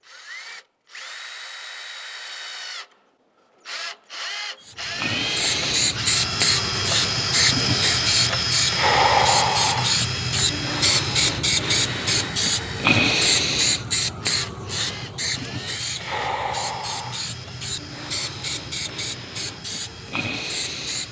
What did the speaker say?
(no speech)